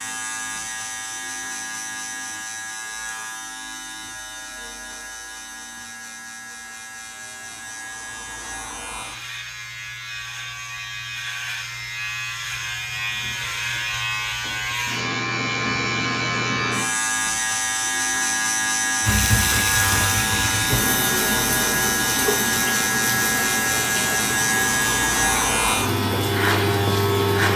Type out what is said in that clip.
(no speech)